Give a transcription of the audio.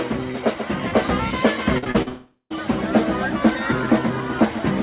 (no speech)